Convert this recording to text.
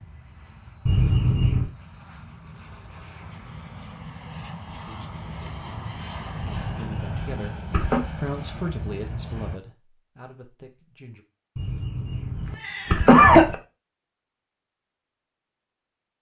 Together, frowns furtively at his beloved, out of a thick ginger.